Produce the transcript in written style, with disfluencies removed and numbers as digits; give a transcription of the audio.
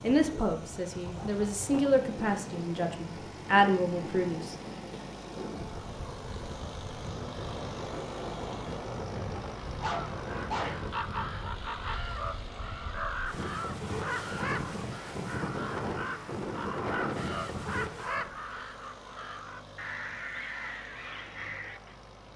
In this poem, says he, there was a singular capacity in judgment, admirable prudence.